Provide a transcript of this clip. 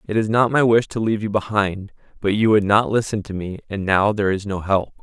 It is not my wish to leave you behind, but you would not listen to me, and now there is no help.